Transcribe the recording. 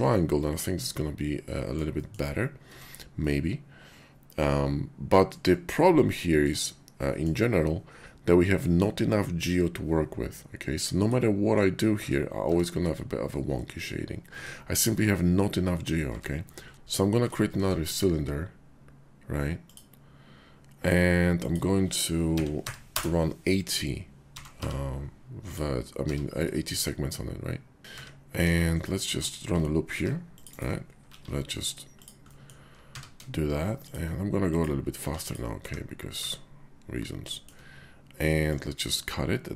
triangle, then I think it's going to be a little bit better, maybe. But the problem here is, in general, that we have not enough geo to work with. Okay, so no matter what I do here, I'm always going to have a bit of a wonky shading. I simply have not enough geo. Okay, so I'm going to create another cylinder, right? And I'm going to run 80 80 segments on it, right? And let's just run a loop here, right? Let's just do that, and I'm gonna go a little bit faster now, okay, because reasons. And let's just cut it.